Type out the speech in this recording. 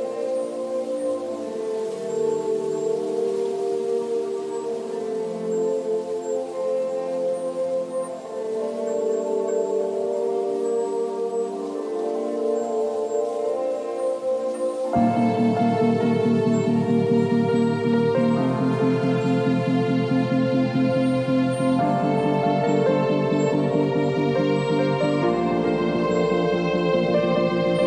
(no speech)